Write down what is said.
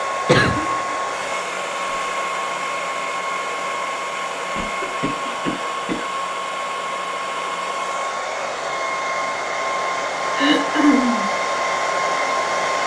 (no speech)